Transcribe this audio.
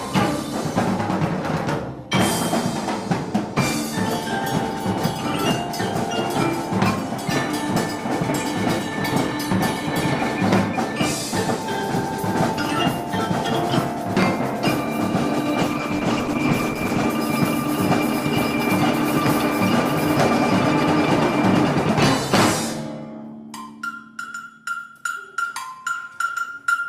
(no speech)